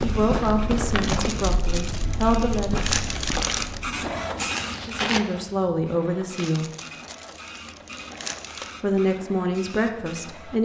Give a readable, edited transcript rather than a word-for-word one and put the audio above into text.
He broke off his sentence abruptly, held the letter, pushed his finger slowly over the seal. For the next morning's breakfast, an